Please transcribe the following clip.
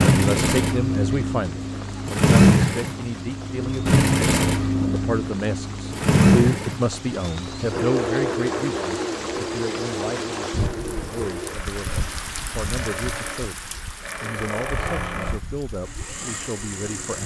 We must take them as we find them. We cannot expect any deep feeling of appreciation on the part of the masses, who, it must be owned, have no very great reason to feel any lively worries of the work. For a number here to serve, and when all the sections are filled up, we shall be ready for action.